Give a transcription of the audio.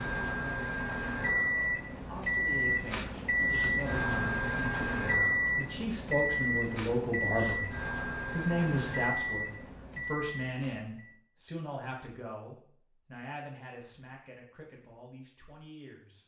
After the aid vanished, with his other guards, Pete took over. The chief spokesman was the local barber. His name was Sapsworth. First man in. Soon I'll have to go, and I haven't had a smack at a cricket ball these 20 years.